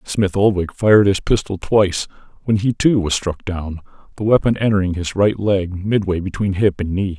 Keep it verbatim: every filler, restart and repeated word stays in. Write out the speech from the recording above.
Smith Oldwick fired his pistol twice when he too was struck down, the weapon entering his right leg midway between hip and knee.